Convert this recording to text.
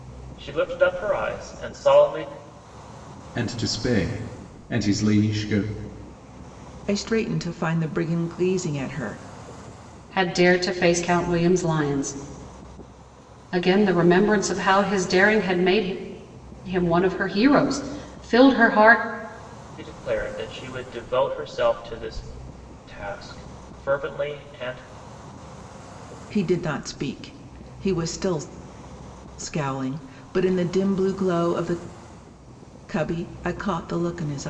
She lifted up her eyes, and solemnly, "And to spare, and his liege go." I straightened to find the brigand gazing at her. Had dared to face Count William's lions. Again, the remembrance of how his daring had made him one of her heroes filled her heart. She declared that she would devote herself to this task fervently and... He did not speak. He was still scowling, but in the dim blue glow of the cubby, I caught the look in his